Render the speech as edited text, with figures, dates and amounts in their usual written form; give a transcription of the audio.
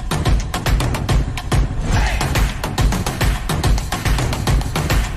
(no speech)